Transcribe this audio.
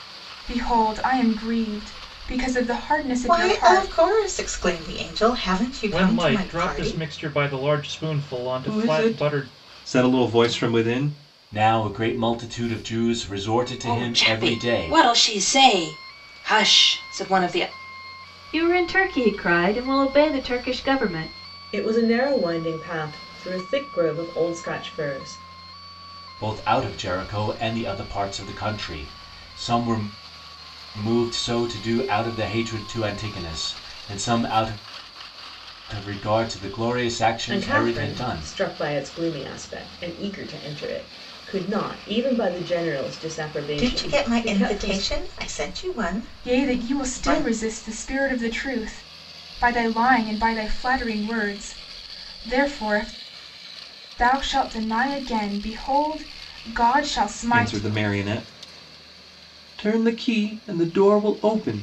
Behold, I am grieved, because of the hardness of your heart. Why, of course, exclaimed the angel. Haven't you come to my party? Drop this mixture by the large spoonful onto flat buttered... Said a little voice from within. Now a great multitude of Jews resorted to him every day. What'll she say? Hush, said one of the... You were in Turkey, he cried, and will obey the Turkish government. It was a narrow winding path through a thick grove of old Scotch firs. Both out of Jericho and the other parts of the country. Some were moved so to do out of their hatred to Antigonus, and some out of regard to the glorious actions Herod had done. Struck by its gloomy aspect and eager to enter it, could not, even by the general's disapprobation. Did you get my invitation? I sent you one. Yea, that you will still resist the spirit of the truth, by thy lying and by thy flattering words. Therefore, if thou shalt deny again, behold, God shall smite... Answered the marionette. Turn the key, and the door will open.